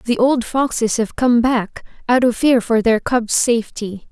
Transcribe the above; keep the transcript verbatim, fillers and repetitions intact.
The old foxes have come back, out of fear for their cubs' safety.